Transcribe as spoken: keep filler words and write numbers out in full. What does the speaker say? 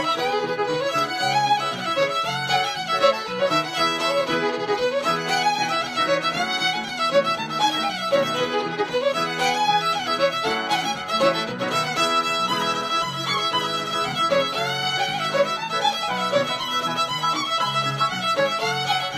(no speech)